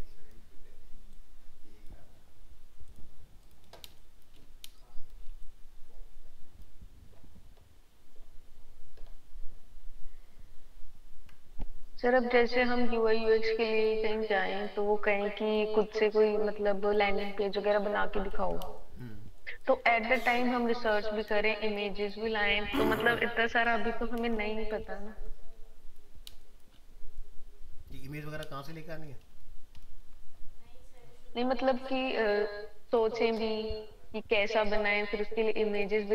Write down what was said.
Sir अब जैसे हम UI UX के लिए कहीं जाएं तो वो कहें कि खुद से कोई मतलब लैंडिंग पेज वगैरह बना के दिखाओ, तो एट द टाइम हम रिसर्च भी करें, इमेजेस भी लाएं, तो मतलब इतना सारा अभी तो हमें नहीं पता ना। इमेज वगैरह कहाँ से लेकर आनी है? नहीं मतलब कि सोचें भी कि कैसा बनाएं, फिर उसके लिए इमेजेस